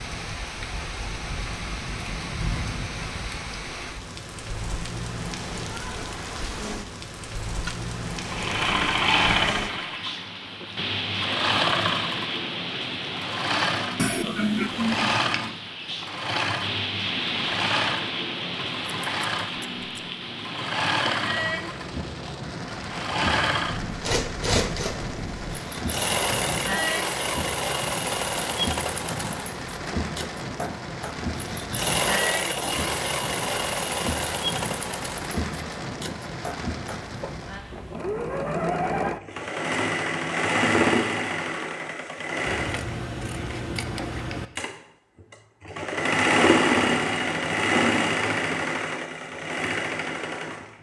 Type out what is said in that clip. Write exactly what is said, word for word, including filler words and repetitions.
(no speech)